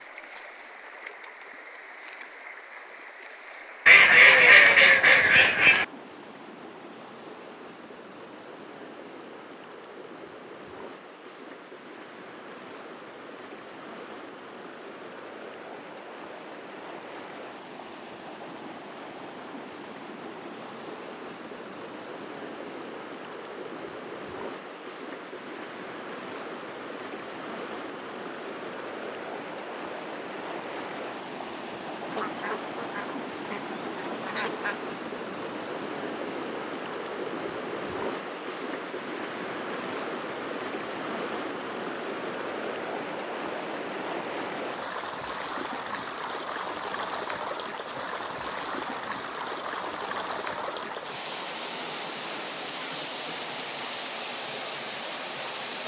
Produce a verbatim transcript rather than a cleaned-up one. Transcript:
(no speech)